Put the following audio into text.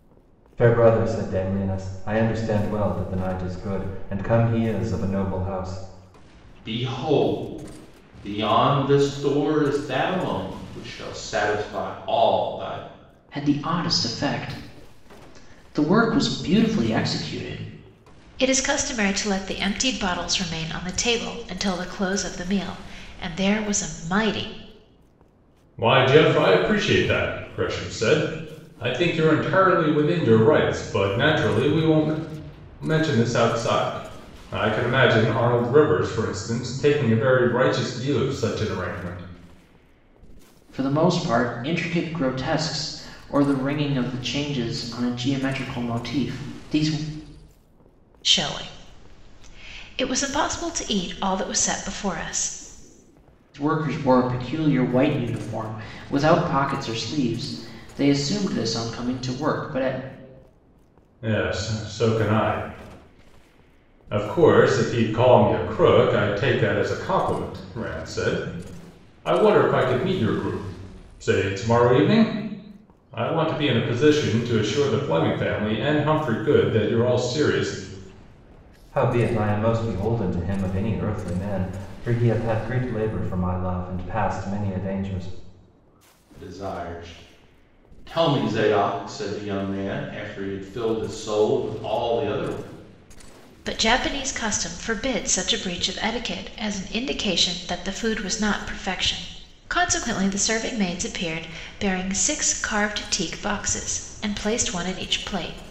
Fair brother, said Dame Linus, I understand well that the knight is good, and come he is of a noble house. Behold, beyond this door is that alone which shall satisfy all thy... Had the oddest effect. The work was beautifully executed. It is customary to let the emptied bottles remain on the table until the close of the meal, and there was a mighty... Why, Jeff, I appreciate that, Gresham said. I think you're entirely within your rights, but naturally we won't mention this outside. I can imagine Arnold Rivers, for instance, taking a very righteous view of such an arrangement. For the most part, intricate grotesques, or the ringing of the changes on a geometrical motif, these... Showing. It was impossible to eat all that was set before us. The workers wore a peculiar white uniform, without pockets or sleeves. They assumed this on coming to work, but Yes, so can I. Of course, if he'd call me a crook, I'd take that as a compliment, Rand said. I wonder if I could meet your group. Say, tomorrow evening? I want to be in a position to assure the Fleming family and Humphrey Good that you're all serious. Howbeit I am most beholden to him of any earthly man, for he hath had great labor for my love, and passed many a dangers. Desires. Tell me, Zadok, said the young man, after he had filled his soul with all the other ones. But Japanese custom forbids such a breach of etiquette as an indication that the food was not perfection. Consequently, the serving maids appeared, bearing 6 carved teak boxes, and placed one at each plate.